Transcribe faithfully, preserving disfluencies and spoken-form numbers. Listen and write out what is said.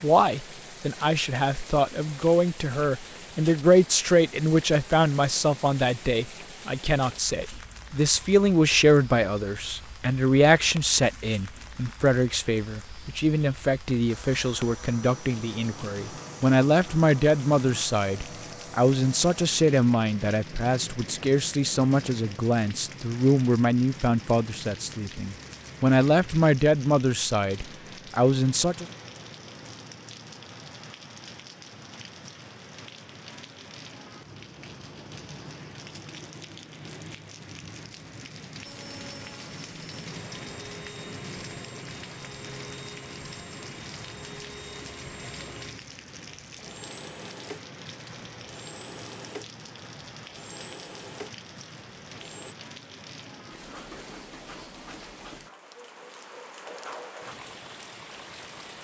Why, then I should have thought of going to her in the great strait in which I found myself on that day, I cannot say." This feeling was shared by others, and a reaction set in in Frederick's favor which even affected the officials who were conducting the inquiry. When I left my dead mother's side, I was in such a state of mind that I passed with scarcely so much as a glance the room where my new found father sat sleeping. When I left my dead mother's side, I was in such a